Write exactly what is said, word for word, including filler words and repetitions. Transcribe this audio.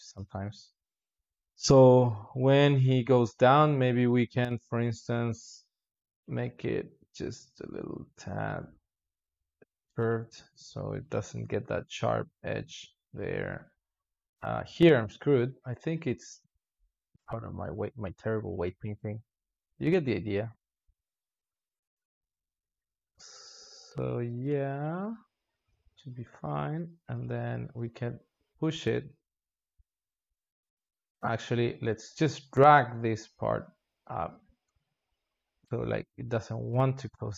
sometimes. So when he goes down, maybe we can, for instance, make it just a little tad curved so it doesn't get that sharp edge there. Uh, here I'm screwed. I think it's out of my weight, my terrible weight painting. You get the idea. So yeah, should be fine. And then we can push it. Actually, let's just drag this part up. So like it doesn't want to close